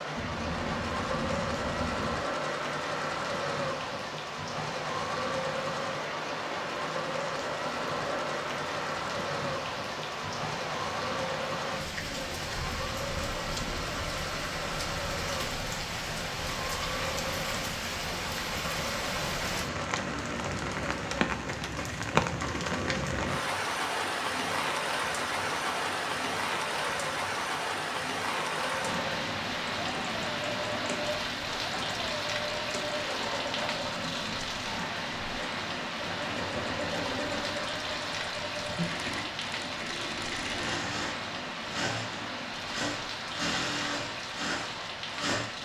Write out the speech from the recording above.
(no speech)